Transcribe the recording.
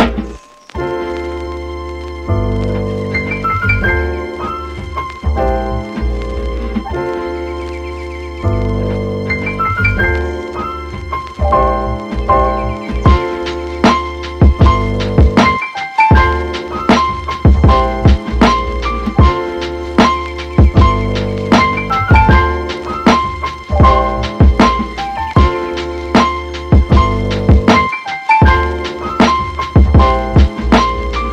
(no speech)